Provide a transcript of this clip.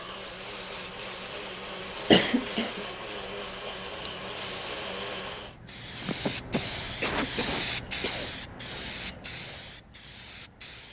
(no speech)